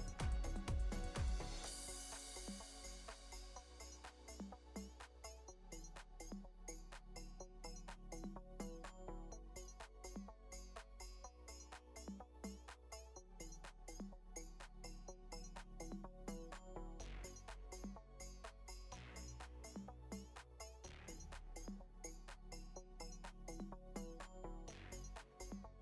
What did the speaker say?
(no speech)